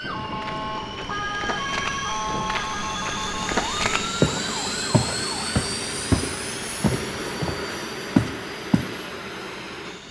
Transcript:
(no speech)